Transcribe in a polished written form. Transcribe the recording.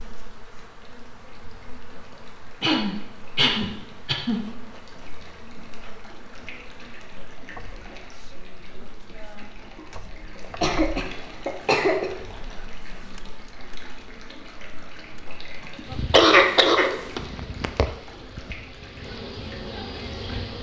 (no speech)